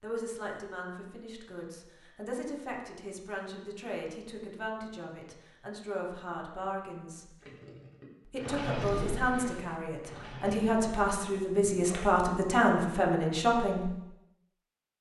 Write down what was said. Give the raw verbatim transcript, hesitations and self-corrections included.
There was a slight demand for finished goods, and as it affected his branch of the trade, he took advantage of it and drove hard bargains. It took up both his hands to carry it, and he had to pass through the busiest part of the town for feminine shopping.